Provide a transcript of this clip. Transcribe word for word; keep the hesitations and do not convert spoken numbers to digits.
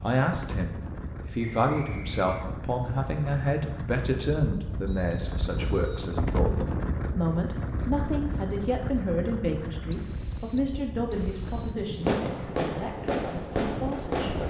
I asked him if he valued himself upon having a head better turned than theirs for such works, as he thought them. Moment. Nothing had as yet been heard in Baker Street of Mr. Daubeny's proposition to elect Frank to the Bossage.